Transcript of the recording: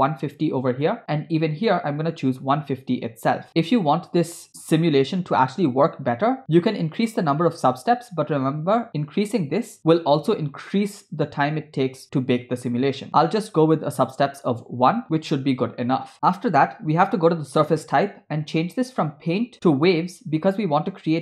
150 over here, and even here I'm going to choose 150 itself. If you want this simulation to actually work better, you can increase the number of substeps, but remember, increasing this will also increase the time it takes to bake the simulation. I'll just go with a substeps of 1, which should be good enough. After that, we have to go to the surface type and change this from paint to waves because we want to create